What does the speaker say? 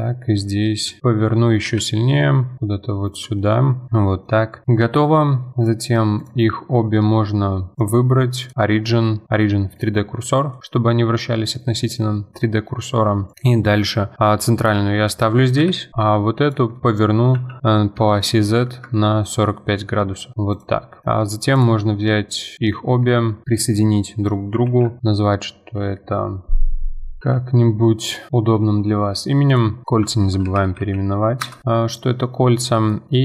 Так, и здесь поверну еще сильнее, куда-то вот сюда. Вот так. Готово. Затем их обе можно выбрать. Origin в 3D курсор, чтобы они вращались относительно 3D курсора. И дальше центральную я оставлю здесь, а вот эту поверну по оси Z на 45 градусов. Вот так. А затем можно взять их обе, присоединить друг к другу, назвать, что это как-нибудь удобным для вас именем. Кольца не забываем переименовать, что это кольца. И